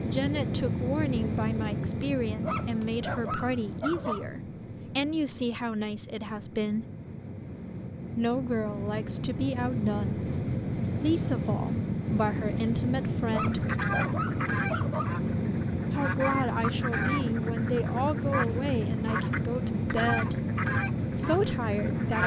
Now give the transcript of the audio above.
Janet took warning by my experience and made her party easier. And you see how nice it has been. No girl likes to be outdone, least of all by her intimate friend. How glad I shall be when they all go away and I can go to bed. So tired that